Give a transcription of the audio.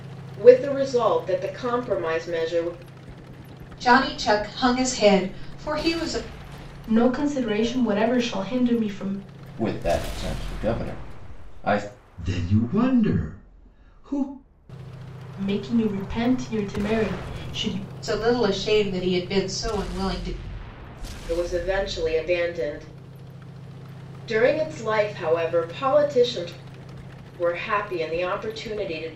with the result that the compromise measure... Johnny Chuck hung his head, for he was a... No consideration whatever shall hinder me from... With that attempt, Governor, Then you wonder, who... Making you repent your temerity, should you... So little ashamed that he had been so unwilling to... It was eventually abandoned. During its life, however, politicians were happy in the opportunity to